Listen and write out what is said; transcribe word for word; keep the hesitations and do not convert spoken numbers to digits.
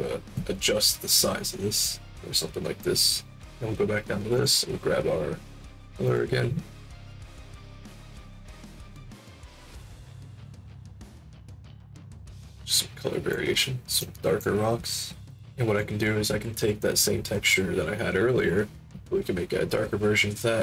uh, adjust the size of this or something like this. And we'll go back down to this and grab our color again. Just some color variation, some darker rocks. And what I can do is I can take that same texture that I had earlier, we can make a darker version of that.